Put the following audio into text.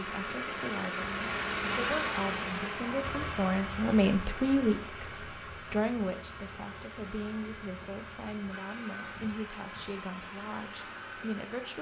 after his arrival. The work of descended from Florence and remained 3 weeks, during which the fact of her being with his old friend Madame Monk, in whose house she had gone to lodge, made it virtually